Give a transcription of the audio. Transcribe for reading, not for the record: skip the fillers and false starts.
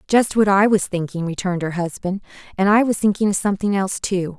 "Just what I was thinking," returned her husband. "And I was thinking of something else too.